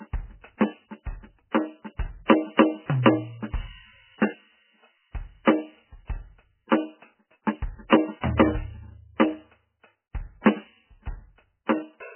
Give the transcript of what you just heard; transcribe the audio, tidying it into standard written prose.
(no speech)